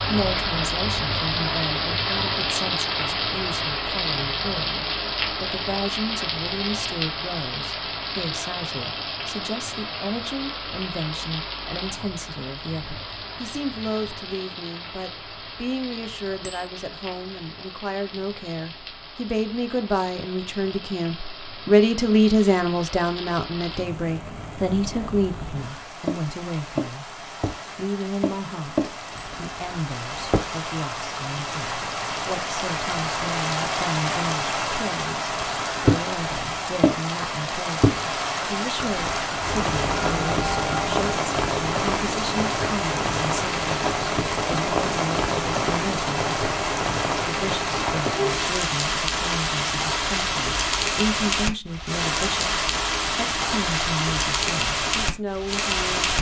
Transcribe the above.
No translation can convey an adequate sense of this beauty, colour and form, but the versions of William Stuart Rose, here cited, suggest the energy, invention and intensity of the epic. He seemed loath to leave me, but being reassured that I was at home and required no care, he bade me goodbye and returned to camp, ready to lead his animals down the mountain at daybreak. Then he took leave of me and went away from me, leaving in my heart the embers of lust and hope. What Sir Thomas More had found in English prose, the London, Greek and Latin prose, the literary figure of the Rose shows itself in the composition of comedies and sentences, in the ordinary public narrative, the vicious spirit and burden of the comedies of his country, in conjunction with the other bishops, at the time of Moses' death. The snow and